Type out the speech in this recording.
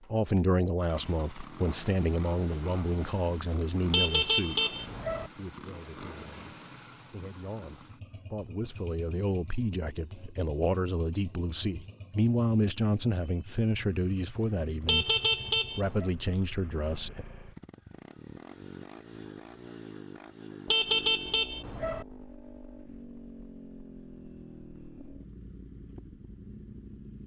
often during the last month, when standing among the rumbling cogs in his new Miller suit. He had yawned, thought wistfully of the old pea jacket and the waters of the deep blue sea. Meanwhile, Miss Johnson, having finished her duties for that evening, rapidly changed her dress